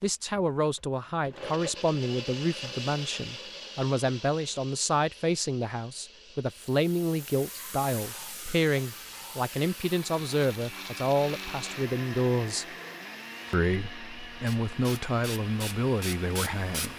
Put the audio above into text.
This tower rose to a height corresponding with the roof of the mansion, and was embellished on the side facing the house with a flamingly gilt dial, peering like an impudent observer at all that passed within doors. And with no title of nobility they were hanged.